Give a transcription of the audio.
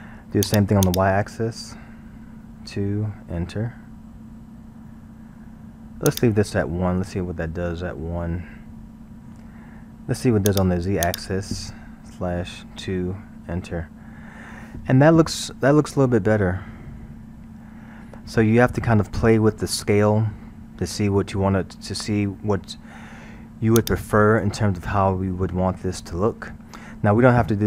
Do the same thing on the y-axis. 2, enter. Let's leave this at 1. Let's see what that does at 1. Let's see what it does on the z-axis. /2, enter. And that looks a little bit better. So you have to kind of play with the scale to see what you want to see, what you would prefer in terms of how we would want this to look. Now we don't have to do